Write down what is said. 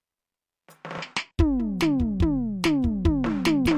(no speech)